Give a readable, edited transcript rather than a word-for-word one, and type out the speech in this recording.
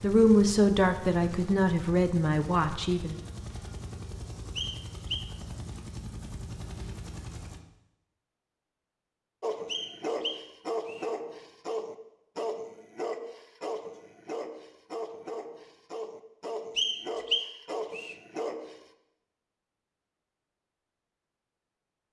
The room was so dark that I could not have read my watch even.